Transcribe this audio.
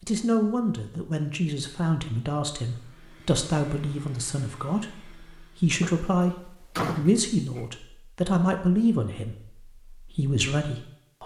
It is no wonder that when Jesus found him and asked him, "Dost thou believe on the Son of God?" he should reply, "Who is he, Lord, that I might believe on him?" He was ready.